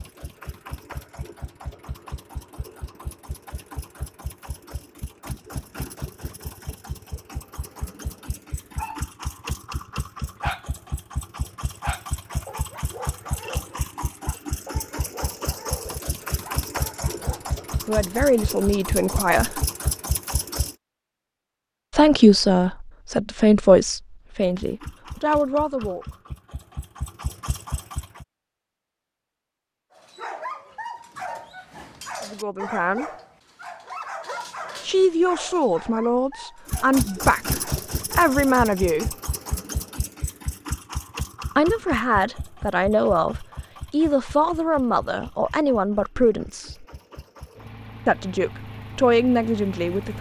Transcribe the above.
who had very little need to inquire. "Thank you, sir," said the faint voice, faintly, "but I would rather walk." The Golden Crown. "Sheathe your swords, my lords, and back, every man of you." I never had, that I know of, either father or mother, or anyone but Prudence, said the Duke, toying negligently with the